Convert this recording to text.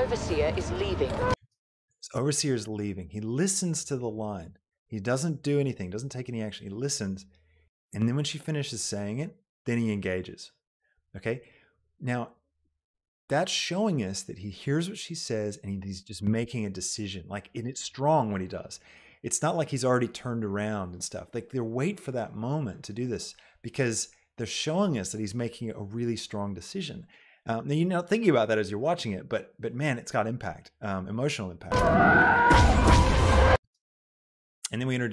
Overseer is leaving. His overseer is leaving. He listens to the line. He doesn't do anything, doesn't take any action. He listens. And then when she finishes saying it, then he engages. Okay? Now, that's showing us that he hears what she says and he's just making a decision. Like, and it's strong when he does. It's not like he's already turned around and stuff. Like, they're waiting for that moment to do this because they're showing us that he's making a really strong decision. Now, you're not thinking about that as you're watching it, but man, it's got impact, emotional impact. And then we introduce